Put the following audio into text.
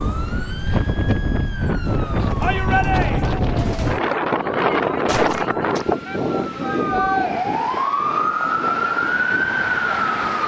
Are you ready?